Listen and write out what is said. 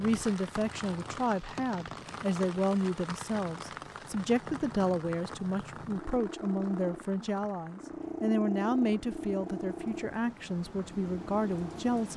recent defection of the tribe had, as they well knew themselves, subjected the Delawares to much reproach among their French allies, and they were now made to feel that their future actions were to be regarded with jealousy